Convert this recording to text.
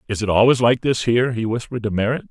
"Is it always like this here?" he whispered to Merritt.